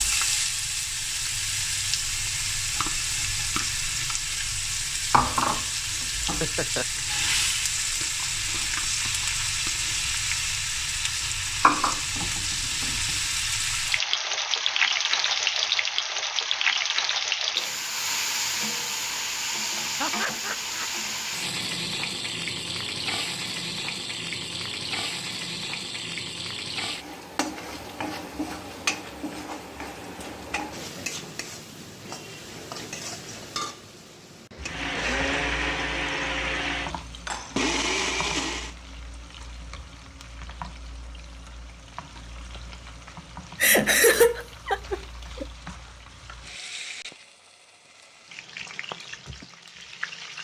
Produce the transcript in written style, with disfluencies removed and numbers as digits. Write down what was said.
(no speech)